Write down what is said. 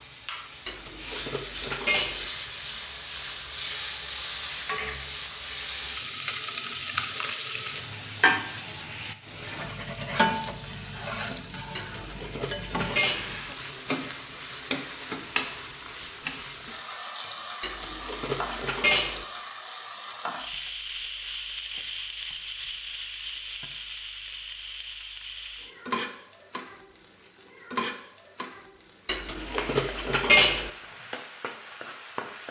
(no speech)